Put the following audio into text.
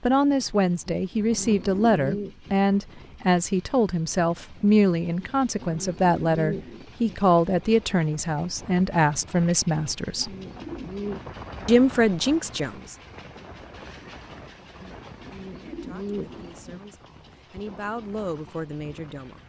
But on this Wednesday he received a letter, and, as he told himself, merely in consequence of that letter, he called at the attorney's house and asked for Miss Masters. Jim Fred Jinks Jones. He talked with in his servant's hall, and he bowed low before the major domo.